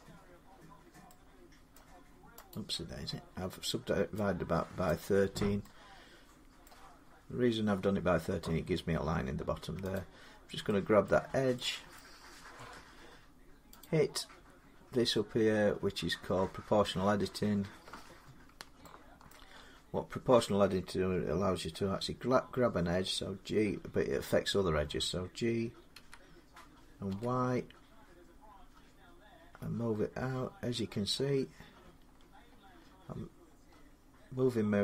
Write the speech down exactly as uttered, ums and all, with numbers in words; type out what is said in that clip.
Oopsie daisy. I've subdivided about by thirteen. The reason I've done it by thirteen, it gives me a line in the bottom there. I'm just going to grab that edge, hit this up here, which is called proportional editing. What proportional editing allows you to actually grab an edge, so G, but it affects other edges, so G and Y, and move it out. As you can see, I'm moving my